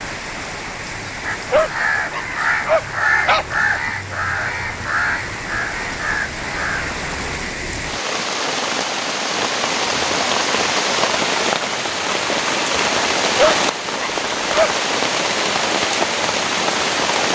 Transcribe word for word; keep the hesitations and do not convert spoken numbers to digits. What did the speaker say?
(no speech)